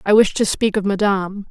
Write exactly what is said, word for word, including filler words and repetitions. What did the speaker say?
I wish to speak of Madame.